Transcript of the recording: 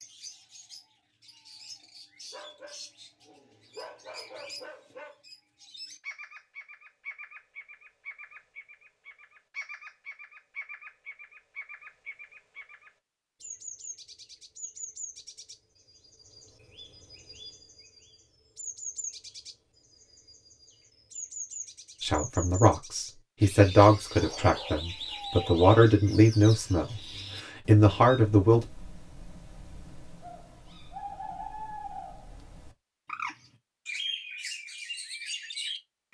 Shout from the rocks. He said dogs could have tracked them, but the water didn't leave no smell. In the heart of the wilderness,